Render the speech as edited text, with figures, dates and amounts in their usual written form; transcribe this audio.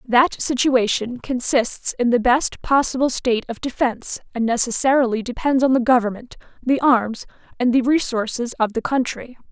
That situation consists in the best possible state of defense and necessarily depends on the government, the arms, and the resources of the country.